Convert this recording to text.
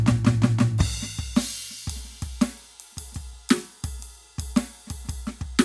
(no speech)